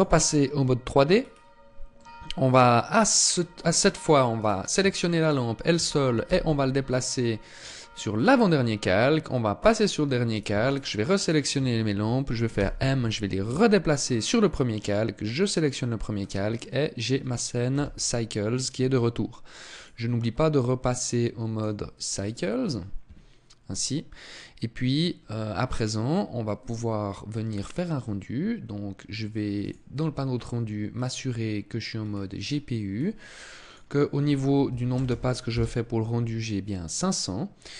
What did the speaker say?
passer au mode 3D. On va à cette fois, on va sélectionner la lampe et le sol et on va le déplacer sur l'avant-dernier calque. On va passer sur le dernier calque. Je vais resélectionner mes lampes. Je vais faire M. Je vais les redéplacer sur le premier calque. Je sélectionne le premier calque et j'ai ma scène Cycles qui est de retour. Je n'oublie pas de repasser au mode Cycles. Ainsi. Et puis, à présent, on va pouvoir venir faire un rendu. Donc, je vais, dans le panneau de rendu, m'assurer que je suis en mode GPU, qu'au niveau du nombre de passes que je fais pour le rendu, j'ai bien 500.